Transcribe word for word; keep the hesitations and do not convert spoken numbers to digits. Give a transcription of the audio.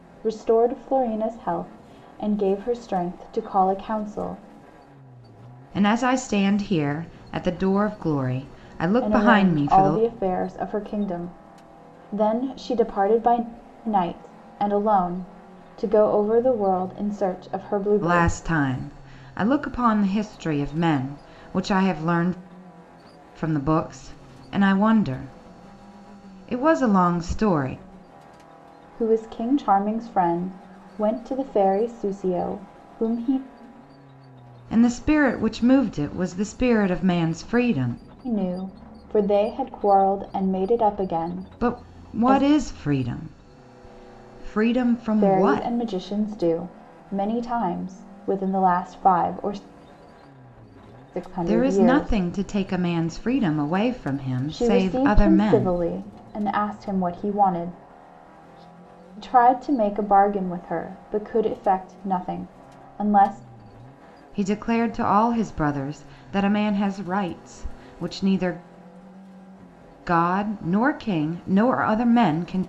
restored Florina's health, and gave her strength to call a council. And as I stand here at the door of glory, I look and behind me for all the affairs of her kingdom. Then she departed by night and alone to go over the world in search of her bluebird. Last time, I look upon the history of men which I have learned from the books, and I wonder. It was a long story. Who was King Charming's friend, went to the fairy Soussio, whom he and the spirit which moved it was the spirit of man's freedom. He knew, for they had quarreled and made it up again. But what As is freedom? Freedom from fairies what? And magicians do, many times, within the last five or six hundred years. There is years. nothing to take a man's freedom away from him, she save other him men. Civilly and asked him what he wanted. He tried to make a bargain with her, but could effect nothing, unless he declared to all his brothers that a man has rights which neither God nor king nor other men can